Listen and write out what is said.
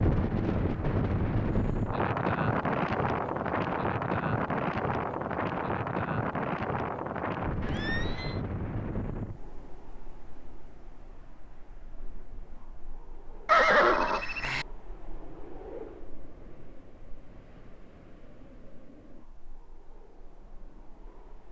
(no speech)